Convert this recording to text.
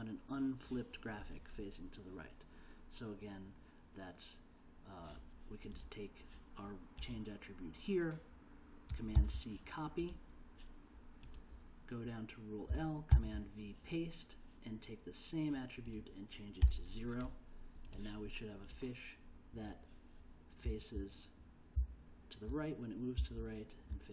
on an unflipped graphic facing to the right. So again, that's we can take our change attribute here, Command C copy, go down to Rule L, Command V paste, and take the same attribute and change it to 0. And now we should have a fish that faces to the right when it moves to the right and